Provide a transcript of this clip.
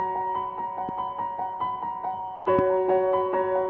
(no speech)